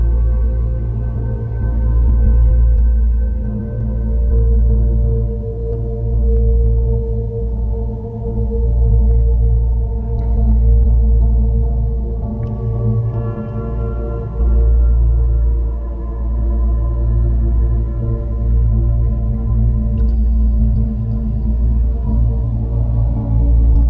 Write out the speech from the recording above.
(no speech)